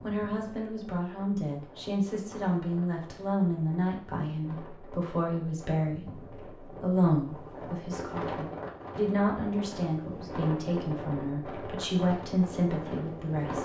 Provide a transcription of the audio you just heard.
When her husband was brought home dead, she insisted on being left alone in the night by him before he was buried, alone with his coffin. She did not understand what was being taken from her, but she wept in sympathy with the rest.